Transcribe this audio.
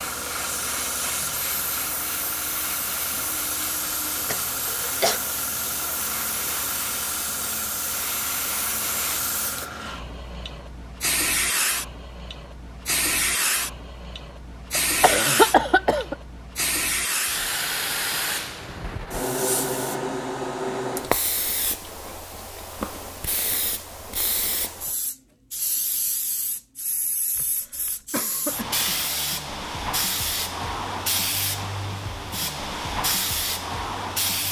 (no speech)